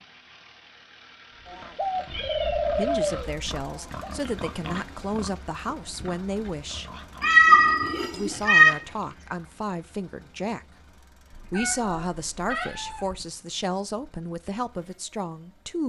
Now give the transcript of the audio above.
hinges of their shells so that they cannot close up the house when they wish. As we saw in our talk on Five-Fingered Jack, we saw how the starfish forces the shells open with the help of its strong tube.